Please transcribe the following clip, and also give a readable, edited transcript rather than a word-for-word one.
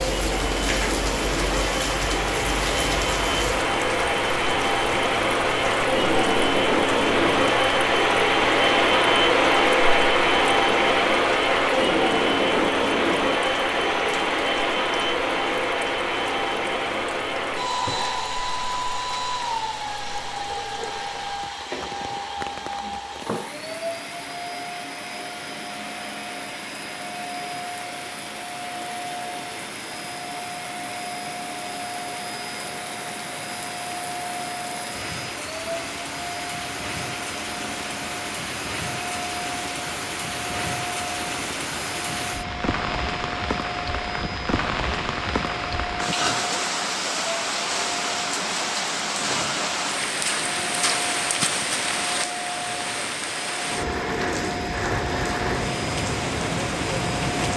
(no speech)